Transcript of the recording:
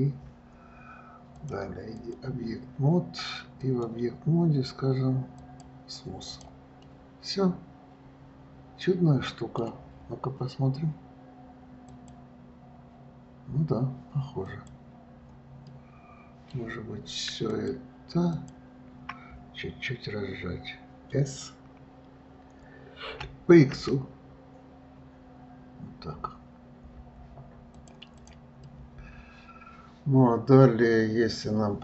Далее объект мод и в объект моде скажем смус. Все. Чудная штука. Ну-ка посмотрим. Ну да, похоже. Может быть, все это чуть-чуть разжать. S по X. Вот так. Ну а далее, если нам